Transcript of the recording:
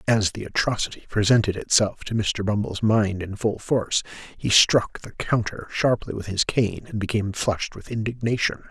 As the atrocity presented itself to Mr. Bumble's mind in full force, he struck the counter sharply with his cane and became flushed with indignation.